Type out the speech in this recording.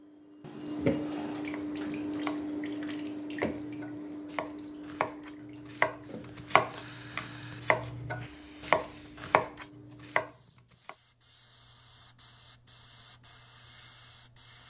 (no speech)